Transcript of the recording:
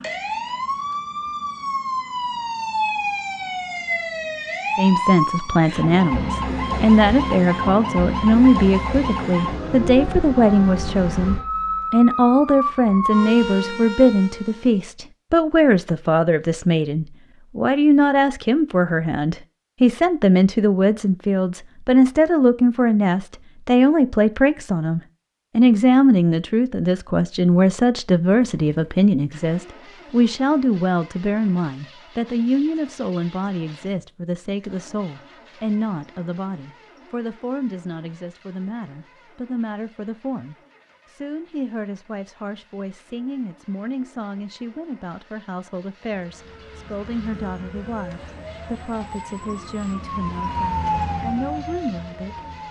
Same sense as plants and animals, and that if they are called so, it can only be equivocally. The day for the wedding was chosen, and all their friends and neighbors were bidden to the feast. "But where is the father of this maiden? Why do you not ask him for her hand?" He sent them into the woods and fields, but instead of looking for a nest, they only played pranks on him. In examining the truth of this question, where such diversity of opinion exists, we shall do well to bear in mind that the union of soul and body exists for the sake of the soul, and not of the body. For the form does not exist for the matter, but the matter for the form. Soon he heard his wife's harsh voice singing its morning song, and she went about her household affairs, scolding her daughter the wife, the profits of his journey to the mountain, and no rumor of it